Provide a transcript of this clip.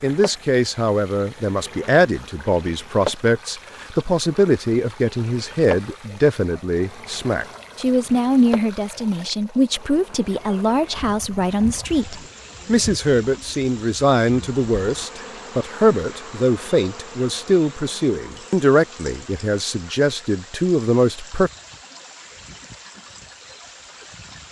In this case, however, there must be added to Bobby's prospects the possibility of getting his head definitely smacked. She was now near her destination, which proved to be a large house right on the street. Mrs. Herbert seemed resigned to the worst, but Herbert, though faint, was still pursuing. Indirectly, it has suggested two of the most